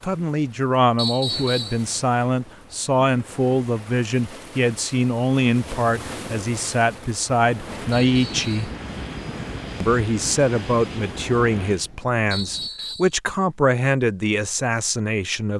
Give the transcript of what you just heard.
Suddenly Geronimo, who had been silent, saw in full the vision he had seen only in part as he sat beside Naiche. He set about maturing his plans, which comprehended the assassination of